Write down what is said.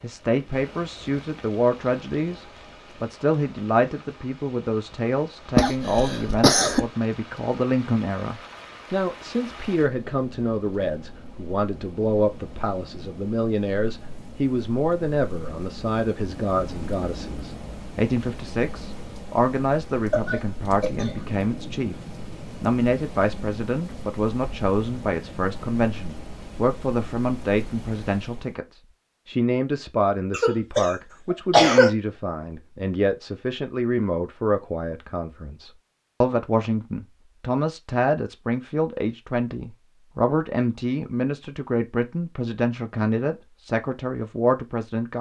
His state papers suited the war tragedies, but still he delighted the people with those tales, tagging all the events of what may be called the Lincoln era. Now, since Peter had come to know the Reds, who wanted to blow up the palaces of the millionaires, he was more than ever on the side of his gods and goddesses. 1856, organized the Republican Party and became its chief. Nominated vice president, but was not chosen by its first convention. Worked for the Fremont-Dayton presidential ticket. She named a spot in the city park which would be easy to find, and yet sufficiently remote for a quiet conference. 12 at Washington. Thomas Tad at Springfield, age 20. Robert M.T., Minister to Great Britain, presidential candidate, Secretary of War to President